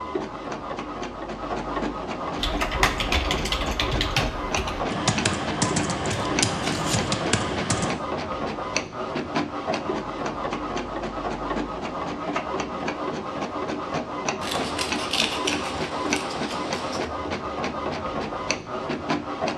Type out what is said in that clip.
(no speech)